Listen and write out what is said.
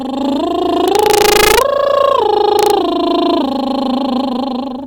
(no speech)